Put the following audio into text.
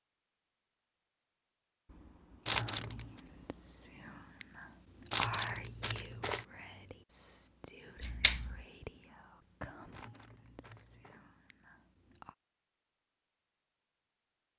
Soon. Are you ready? Student radio coming soon.